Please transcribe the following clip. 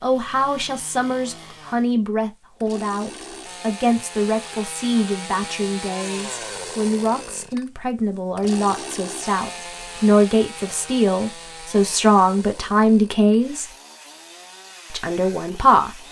Oh, how shall summer's honey breath hold out against the wreckful siege of battering days, when rocks impregnable are not so stout, nor gates of steel so strong but time decays? Under one paw.